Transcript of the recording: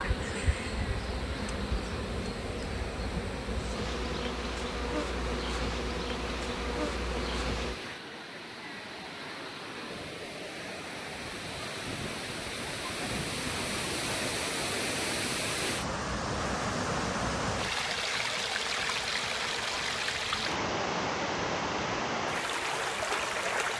(no speech)